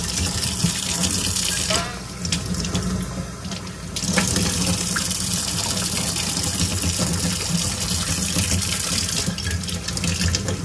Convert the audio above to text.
(no speech)